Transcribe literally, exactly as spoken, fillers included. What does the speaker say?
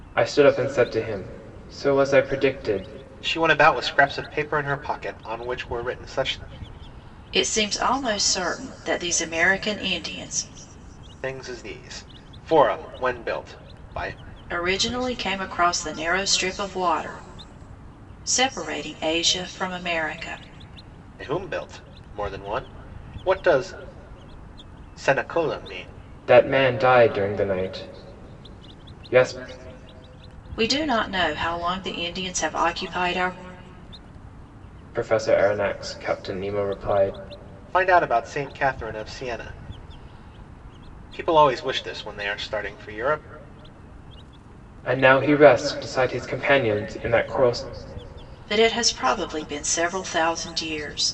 I stood up and said to him, "So as I predicted." She went about with scraps of paper in her pocket on which were written such things. It seems almost certain that these American Indians things as these. Fora, when built by originally came across the narrow strip of water separating Asia from America. And whom built? More than one? What does Senecola mean? That man died during the night. Yes. We do not know how long the Indians have occupied our... Professor Aronnax, Captain Nemo replied. Find out about Saint Catherine of Siena. People always wish this when they are starting for Europe. And now he rests beside his companions in that coral... That it has probably been several thousand years.